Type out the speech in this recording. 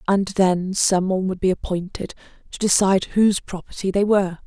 and then someone would be appointed to decide whose property they were.